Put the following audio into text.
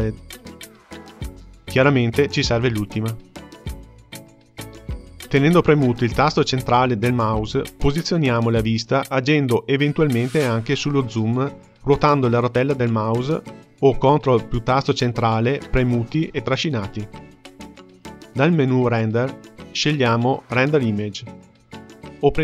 Chiaramente ci serve l'ultima. Tenendo premuto il tasto centrale del mouse, posizioniamo la vista agendo eventualmente anche sullo zoom, ruotando la rotella del mouse o CTRL più tasto centrale premuti e trascinati. Dal menu Render scegliamo Render Image.